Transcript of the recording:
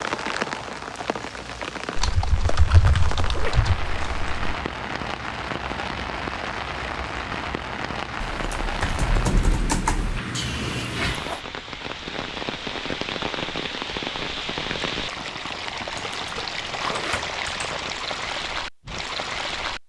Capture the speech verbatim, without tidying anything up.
(no speech)